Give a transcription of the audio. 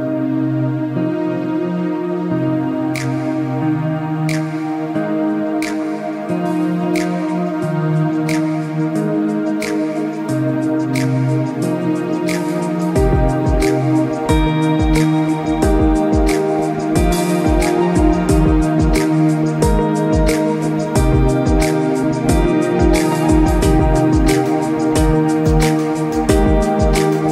(no speech)